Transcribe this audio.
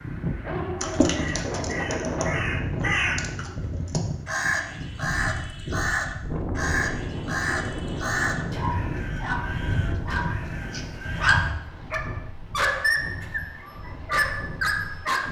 (no speech)